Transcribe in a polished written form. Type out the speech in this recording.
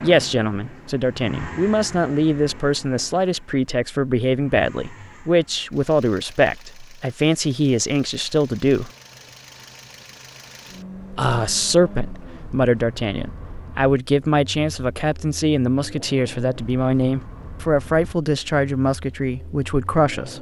"Yes, gentlemen," said D'Artagnan, "we must not leave this person the slightest pretext for behaving badly, which, with all due respect, I fancy he is anxious still to do." "Ah, serpent," muttered D'Artagnan. "I would give my chance of a captaincy in the Musketeers for that to be my name, for a frightful discharge of musketry which would crush us."